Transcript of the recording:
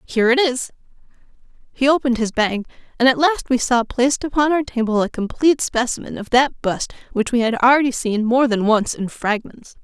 Here it is." He opened his bag, and at last we saw placed upon our table a complete specimen of that bust which we had already seen more than once in fragments.